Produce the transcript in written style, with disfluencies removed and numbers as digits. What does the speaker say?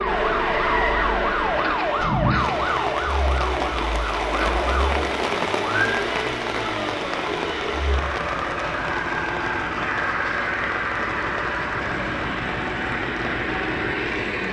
(no speech)